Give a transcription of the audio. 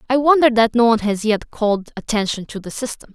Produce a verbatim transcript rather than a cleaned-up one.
I wonder that no one has yet called attention to the system.